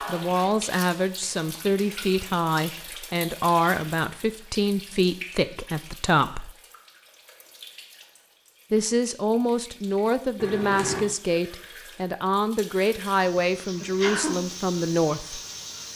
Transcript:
The walls average some 30 feet high and are about 15 feet thick at the top. This is almost north of the Damascus Gate and on the Great Highway from Jerusalem from the north.